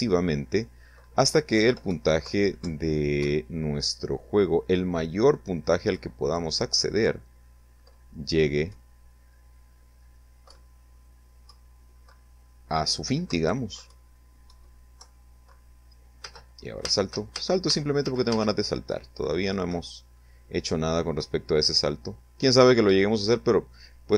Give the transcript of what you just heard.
activamente hasta que el puntaje de nuestro juego, el mayor puntaje al que podamos acceder, llegue a su fin, digamos. Y ahora salto. Salto simplemente porque tengo ganas de saltar. Todavía no hemos hecho nada con respecto a ese salto. Quién sabe que lo lleguemos a hacer, pero